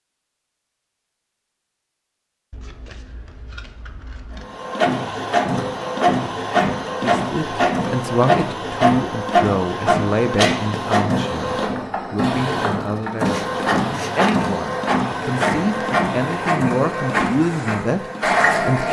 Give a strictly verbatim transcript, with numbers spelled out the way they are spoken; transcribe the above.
And swung it to and fro as he lay back in the armchair, looking in other directions. Anyone conceive anything more confusing than that? And